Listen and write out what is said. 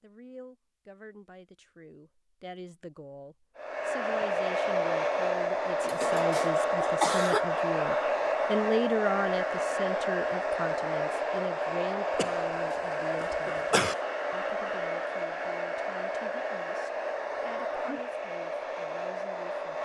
The real governed by the true. That is the goal. Civilization will hold its assizes at the summit of Europe, and later on at the center of continents, in a grand parliament of the intelligence, after the monarchy being turned to the east, at a part of faith, a rising reflection.